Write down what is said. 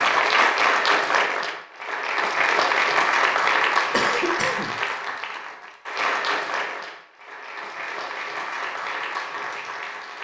(no speech)